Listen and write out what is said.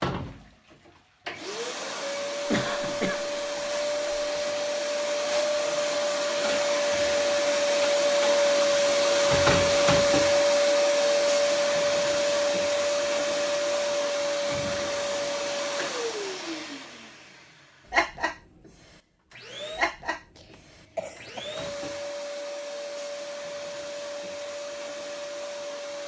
(no speech)